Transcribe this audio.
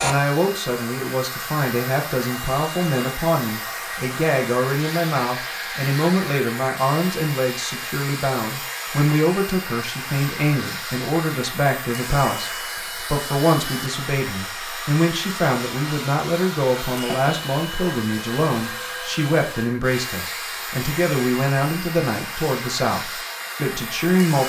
When I awoke suddenly, it was to find a half-dozen powerful men upon me, a gag already in my mouth, and a moment later my arms and legs securely bound. When we overtook her, she feigned anger, and ordered us back to the palace. But for once we disobeyed her, and when she found that we would not let her go upon the last long pilgrimage alone, she wept and embraced us, and together we went out into the night toward the south. But to cheering multitudes